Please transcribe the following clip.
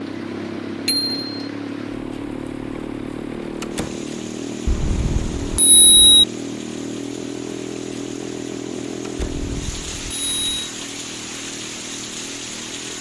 (no speech)